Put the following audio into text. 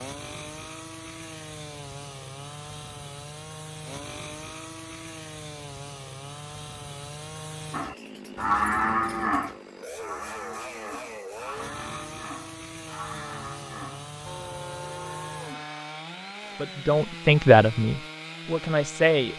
But don't think that of me. What can I say?